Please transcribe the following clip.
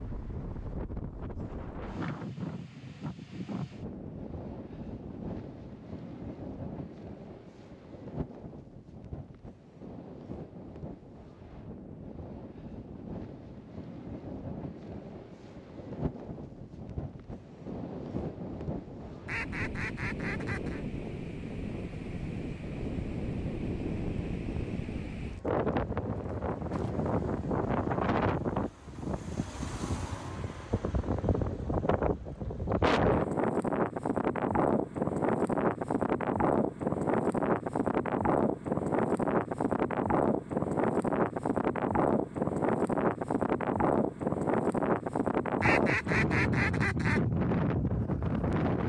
(no speech)